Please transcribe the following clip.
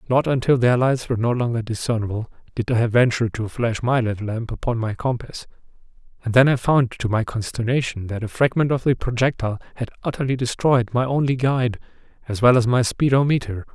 Not until their lights were no longer discernible did I venture to flash my little lamp upon my compass. And then I found, to my consternation, that a fragment of the projectile had utterly destroyed my only guide, as well as my speedometer,